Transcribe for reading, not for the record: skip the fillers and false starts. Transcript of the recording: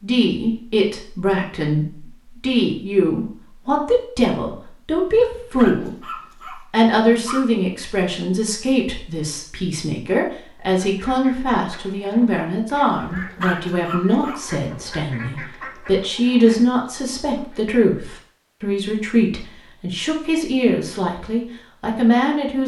D. It. Bracton. D. You. What the devil? Don't be a fool. And other soothing expressions escaped this peacemaker as he clung fast to the young baronet's arm. But you have not said, Stanley, that she does not suspect the truth. His retreat, and shook his ears slightly, like a man at whose